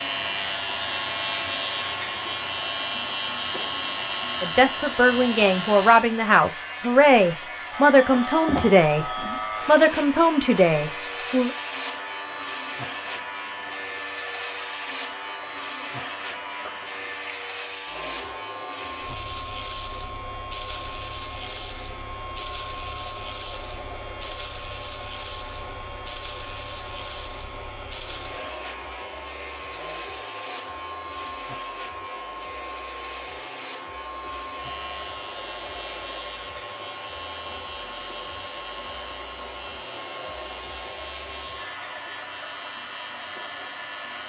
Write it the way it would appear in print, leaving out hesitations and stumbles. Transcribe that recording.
A desperate burgling gang who are robbing the house. Hooray! Mother comes home today. Mother comes home today.